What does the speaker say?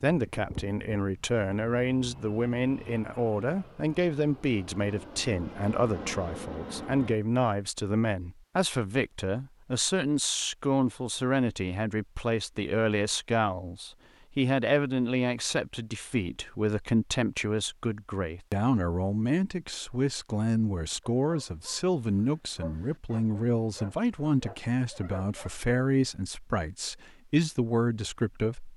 Then the captain, in return, arranged the women in order, and gave them beads made of tin and other trifles, and gave knives to the men. As for Victor, a certain scornful serenity had replaced the earlier scowls. He had evidently accepted defeat with a contemptuous good grace. Down a romantic Swiss glen where scores of sylvan nooks and rippling rills invite one to cast about for fairies and sprites is the word descriptive